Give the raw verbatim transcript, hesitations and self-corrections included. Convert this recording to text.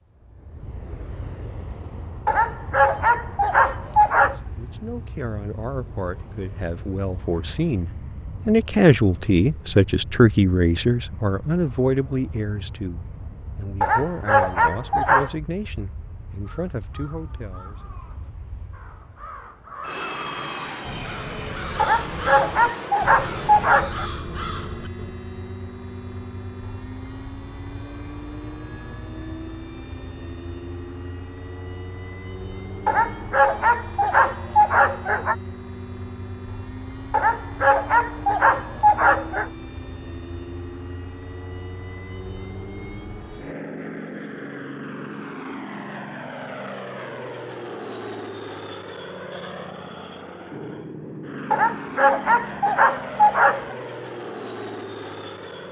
Which no care on our part could have well foreseen, and a casualty, such as turkey racers, are unavoidably heirs to, and we bore our loss with resignation in front of two hotels.